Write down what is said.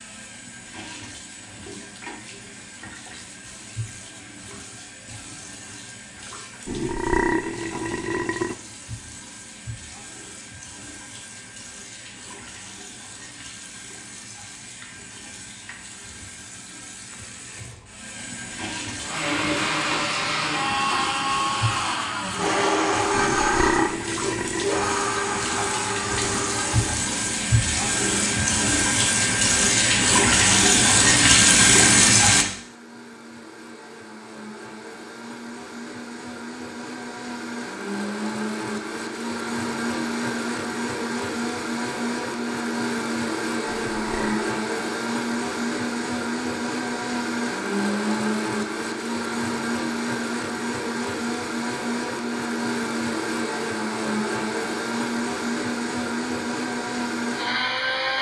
(no speech)